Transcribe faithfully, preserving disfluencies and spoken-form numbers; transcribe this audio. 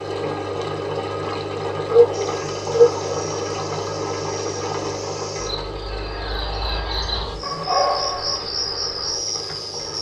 (no speech)